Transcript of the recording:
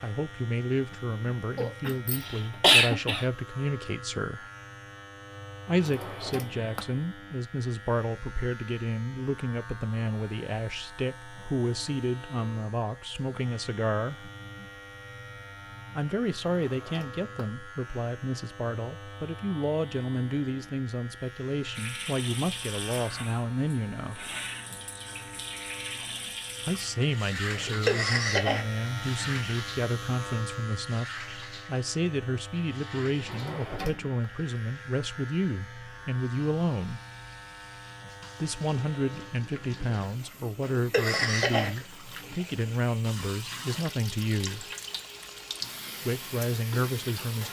I hope you may live to remember and feel deeply what I shall have to communicate, sir. Isaac, said Jackson, as Mrs. Bartle prepared to get in, looking up at the man with the ash stick, who was seated on the box, smoking a cigar. I'm very sorry they can't get them, replied Mrs. Bartle, but if you law gentlemen do these things on speculation, why, you must get a loss now and then, you know. I say, my dear sir, resumed the little man, who seemed to gather confidence from the snuff, I say that her speedy liberation or perpetual imprisonment rests with you, and with you alone. This 150 pounds, or whatever it may be, take it in round numbers, is nothing to you. Wick, rising nervously from his